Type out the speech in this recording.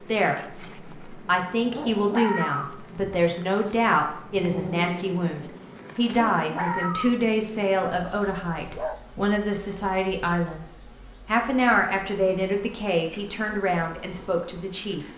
There, I think he will do now, but there's no doubt it is a nasty wound. He died within 2 days' sail of Otaheite, one of the Society Islands. Half an hour after they had entered the cave, he turned round and spoke to the chief.